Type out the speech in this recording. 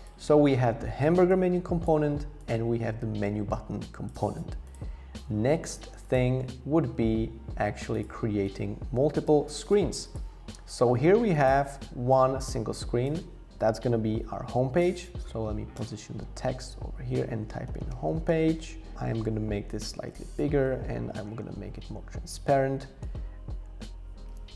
So we have the hamburger menu component and we have the menu button component. Next thing would be actually creating multiple screens. So here we have one single screen. That's going to be our homepage. So let me position the text over here and type in homepage. I'm going to make this slightly bigger and I'm going to make it more transparent.